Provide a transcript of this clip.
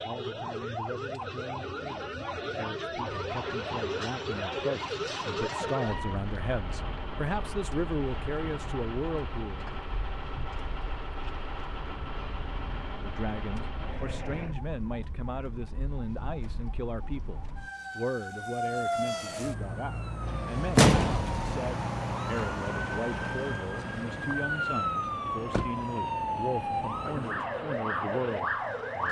all the time into what it is doing. There's people cut themselves wrapped in their cloaks and put scarves around their heads. Perhaps this river will carry us to a whirlpool. The dragons or strange men might come out of this inland ice and kill our people. Word of what Eric meant to do got out, and many said Eric led his wife Corvo and his 2 young sons, Thorstein and Luke, wolf from corner to corner of the world.